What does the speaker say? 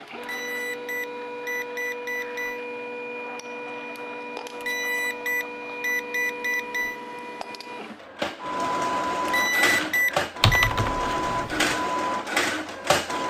(no speech)